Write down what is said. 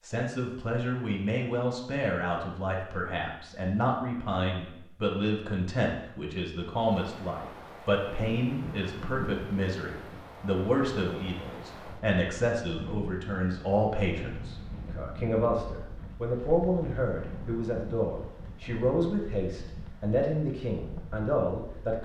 Sense of pleasure we may well spare out of life perhaps, and not repine, but live content, which is the calmest life. But pain is perfect misery, the worst of evils, and excessive overturns all patience. King of Ulster. When the poor woman heard who was at the door, she rose with haste, and let in the king, and all that